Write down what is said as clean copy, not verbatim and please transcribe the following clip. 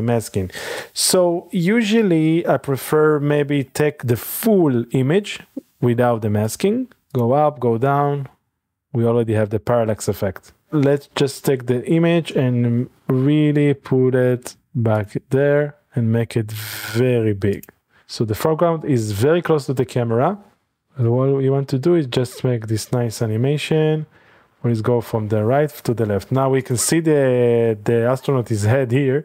masking. So usually I prefer maybe take the full image without the masking. Go up, go down. We already have the parallax effect. Let's just take the image and really put it back there and make it very big. So the foreground is very close to the camera. And what you want to do is just make this nice animation. Let's go from the right to the left. Now we can see the astronaut's head here.